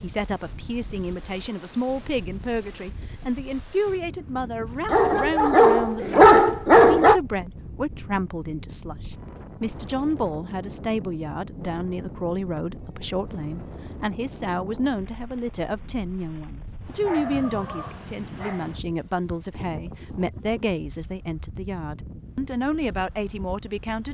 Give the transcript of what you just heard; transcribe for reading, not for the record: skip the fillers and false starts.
He set up a piercing imitation of a small pig in purgatory, and the infuriated mother rapped round and round the stones. The pieces of bread were trampled into slush. Mr. John Ball had a stable yard down near the Crawley Road, up a short lane, and his sow was known to have a litter of 10 young ones. The 2 Nubian donkeys, contentedly munching at bundles of hay, met their gaze as they entered the yard. And only about 80 more to be counted